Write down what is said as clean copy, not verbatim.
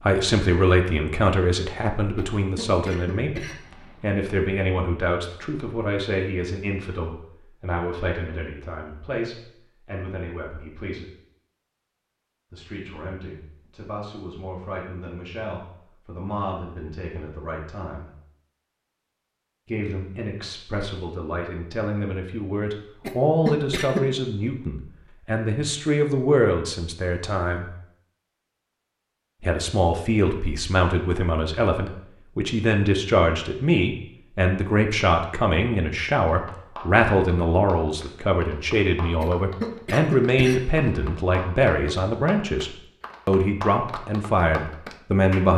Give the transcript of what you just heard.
I simply relate the encounter as it happened between the Sultan and me, and if there be anyone who doubts the truth of what I say, he is an infidel, and I will fight him at any time and place, and with any weapon he pleases. The streets were empty. Tavasu was more frightened than Michel, for the mob had been taken at the right time. He gave them inexpressible delight in telling them in a few words all the discoveries of Newton and the history of the world since their time. He had a small field piece mounted with him on his elephant, which he then discharged at me, and the grape shot coming in a shower rattled in the laurels that covered and shaded me all over, and remained pendant like berries on the branches. He dropped and fired. The men behind